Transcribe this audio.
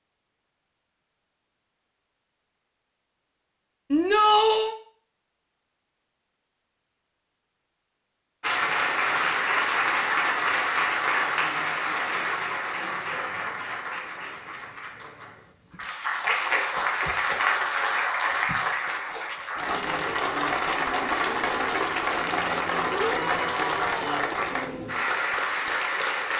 No!